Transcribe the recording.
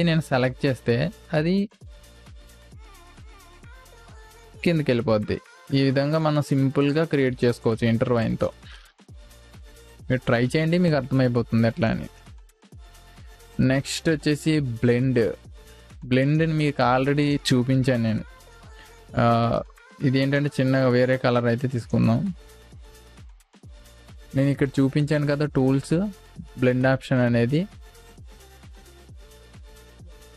నేను సెలెక్ట్ చేస్తే అది కిందకి వెళ్ళిపోద్ది. ఈ విధంగా మనం సింపుల్గా క్రియేట్ చేసుకోవచ్చు ఇంటర్వైన్తో. మీరు ట్రై చేయండి, మీకు అర్థమైపోతుంది ఎట్లా అని. నెక్స్ట్ వచ్చేసి బ్లెండ్ని మీకు ఆల్రెడీ చూపించాను నేను. ఇది ఏంటంటే చిన్నగా వేరే కలర్ అయితే తీసుకుందాం. నేను ఇక్కడ చూపించాను కదా టూల్స్, బ్లెండ్ ఆప్షన్ అనేది.